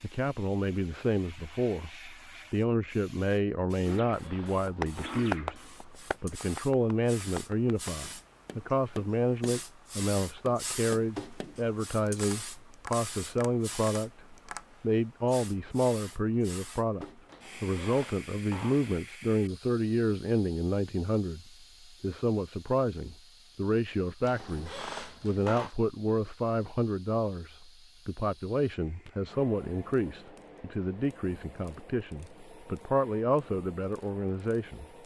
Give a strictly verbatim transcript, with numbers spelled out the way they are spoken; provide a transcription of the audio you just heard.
The capital may be the same as before. The ownership may or may not be widely diffused, but the control and management are unified. The cost of management, amount of stock carried, advertising, cost of selling the product may all be smaller per unit of product. The resultant of these movements during the thirty years ending in nineteen hundred is somewhat surprising. The ratio of factories with an output worth five hundred dollars to population has somewhat increased due to the decrease in competition, but partly also to better organization.